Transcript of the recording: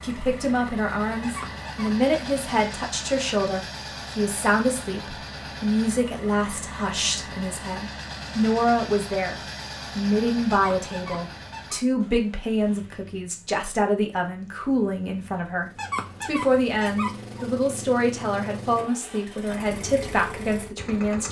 She picked him up in her arms, and the minute his head touched her shoulder, he was sound asleep. The music at last hushed in his head. Nora was there, knitting by a table, 2 big pans of cookies just out of the oven, cooling in front of her. Before the end, the little storyteller had fallen asleep with her head tipped back against the tree man's